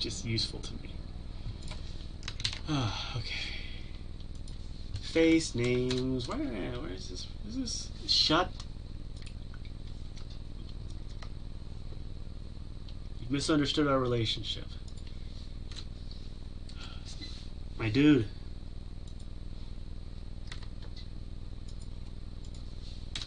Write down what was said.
just useful to me. Okay. Face names. Where is this? Is this shut? You misunderstood our relationship. My dude.